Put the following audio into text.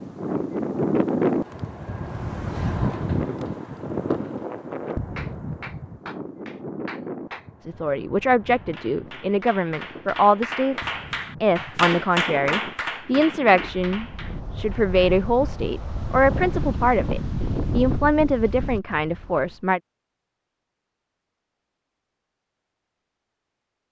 Authority, which are objected to in a government for all the states, if, on the contrary, the insurrection should pervade a whole state, or a principal part of it, the employment of a different kind of force might